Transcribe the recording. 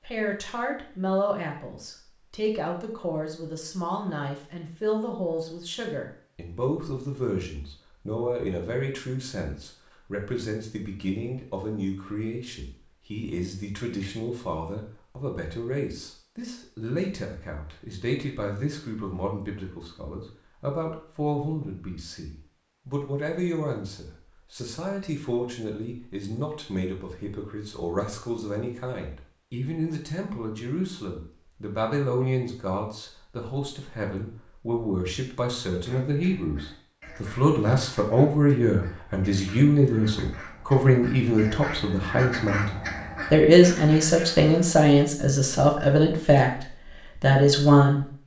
Pare tart, mellow apples. Take out the cores with a small knife and fill the holes with sugar. In both of the versions, Noah, in a very true sense, represents the beginning of a new creation. He is the traditional father of a better race. This later account is dated by this group of modern biblical scholars about 400 BC. But whatever your answer, society fortunately is not made up of hypocrites or rascals of any kind. Even in the temple at Jerusalem, the Babylonians' gods, the host of heaven, were worshipped by certain of the Hebrews. The flood lasts for over a year and is universal, covering even the tops of the highest mountains. There is any such thing in science as a self-evident fact. That is 1.